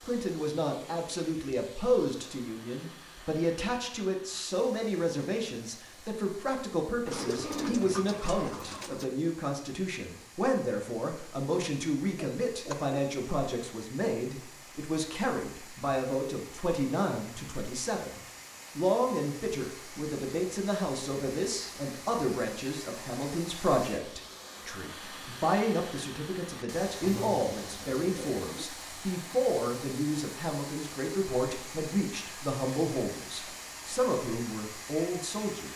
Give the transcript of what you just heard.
Clinton was not absolutely opposed to union, but he attached to it so many reservations that for practical purposes he was an opponent of the new Constitution. When, therefore, a motion to recommit the financial projects was made, it was carried by a vote of 29 to 27. Long and bitter were the debates in the House over this and other branches of Hamilton's project. Buying up the certificates of the debt in all its varied forms, before the news of Hamilton's great report had reached the humble holders, some of whom were old soldiers